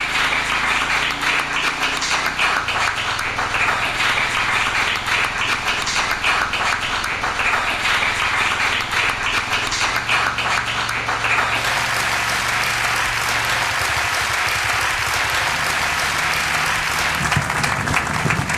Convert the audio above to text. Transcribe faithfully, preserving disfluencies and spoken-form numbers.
(no speech)